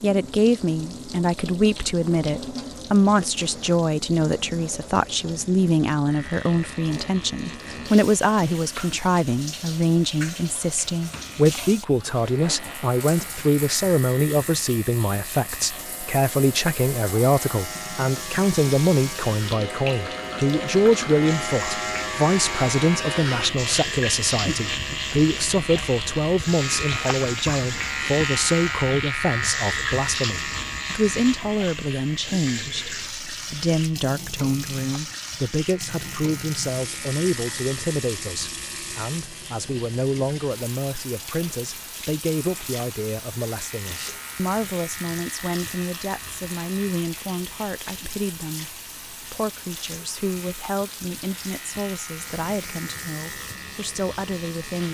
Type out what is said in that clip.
Yet it gave me, and I could weep to admit it, a monstrous joy to know that Teresa thought she was leaving Alan of her own free intention, when it was I who was contriving, arranging, insisting. With equal tardiness, I went through the ceremony of receiving my effects, carefully checking every article, and counting the money coin by coin, to George William Foote, Vice President of the National Secular Society, who suffered for 12 months in Holloway Jail for the so-called offence of blasphemy. It was intolerably unchanged. A dim, dark-toned room. The bigots had proved themselves unable to intimidate us, and, as we were no longer at the mercy of printers, they gave up the idea of molesting us. Marvellous moments when, from the depths of my newly informed heart, I pitied them. Poor creatures who, withheld from the infinite solaces that I had come to know, were still utterly within